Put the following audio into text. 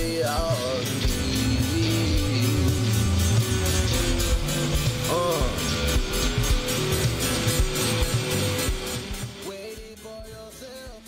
(no speech)